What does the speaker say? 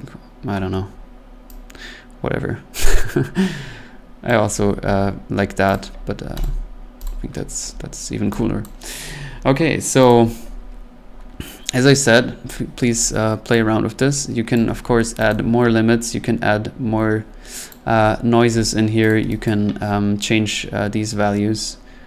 I don't know, whatever. I also like that, but I think that's even cooler. Okay, so as I said, please play around with this. You can of course add more limits, you can add more noises in here, you can change these values